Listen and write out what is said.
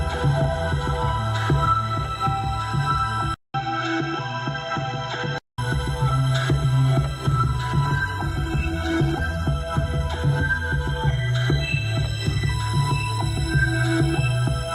(no speech)